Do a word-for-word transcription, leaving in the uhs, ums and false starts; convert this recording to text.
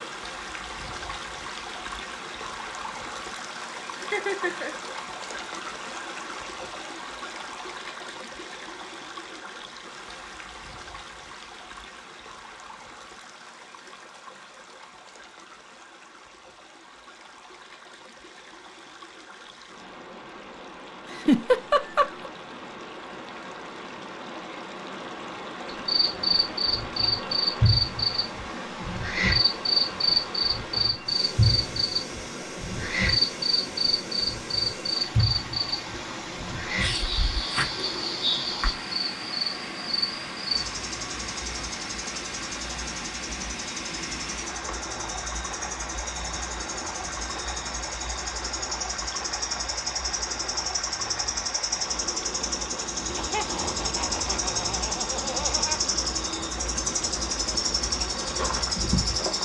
(no speech)